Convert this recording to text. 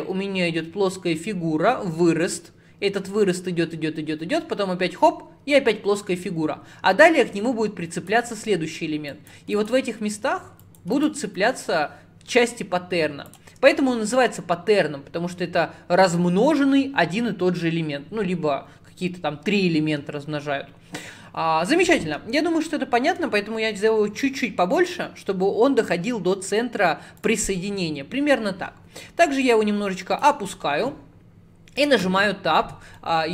У меня идет плоская фигура, вырост. Этот вырост идет, потом опять хоп, и опять плоская фигура. А далее к нему будет прицепляться следующий элемент. И вот в этих местах будут цепляться части паттерна. Поэтому он называется паттерном, потому что это размноженный один и тот же элемент. Ну, либо какие-то там 3 элемента размножают. Замечательно. Я думаю, что это понятно, поэтому я сделаю чуть-чуть побольше, чтобы он доходил до центра присоединения. Примерно так. Также я его немножечко опускаю и нажимаю Tab.